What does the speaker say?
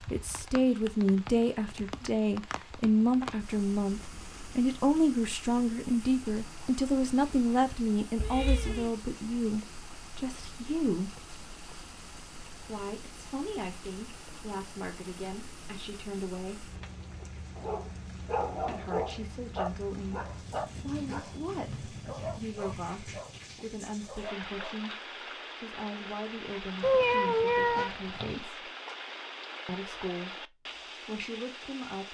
It stayed with me day after day, and month after month, and it only grew stronger and deeper until there was nothing left me in all this world but you. Just you. Why, it's funny, I think, laughed Margaret again, as she turned away. At heart, she's so gentle and... Why, what? He broke off, with an unspoken question, his eyes widely open as he finished with her face. Out of school, where she looked him up